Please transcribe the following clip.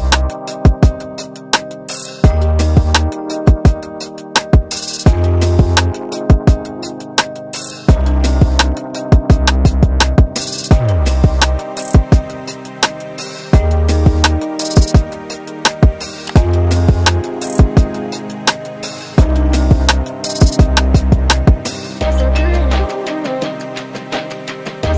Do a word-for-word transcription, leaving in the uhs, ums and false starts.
(no speech)